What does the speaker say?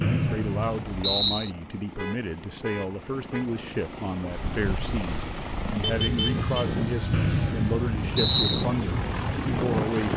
and prayed aloud to the Almighty to be permitted to sail the first English ship on that fair sea, and having recrossed the isthmus and loaded his ships with plunder, he bore away